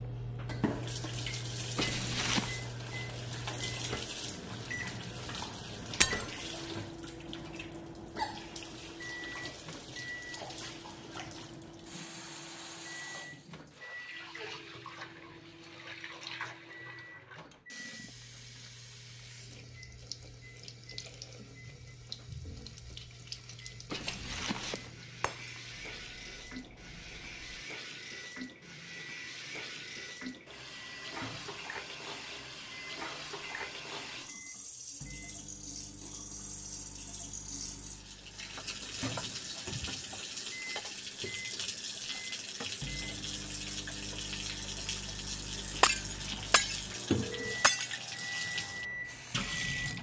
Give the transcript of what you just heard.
(no speech)